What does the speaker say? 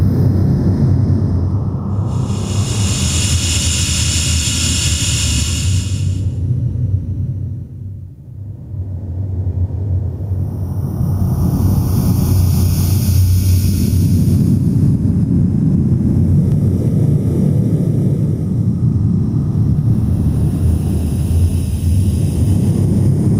(no speech)